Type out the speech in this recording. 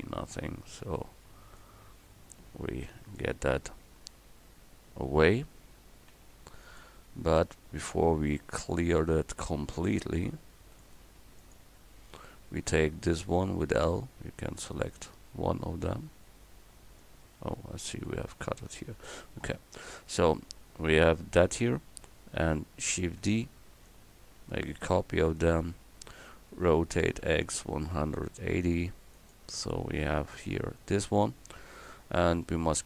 nothing, so we get that away. But before we clear that completely, we take this one with L. You can select one of them. Oh, I see we have cut it here. Okay, so we have that here, and Shift D, make a copy of them, rotate X 180. So we have here this one, and we must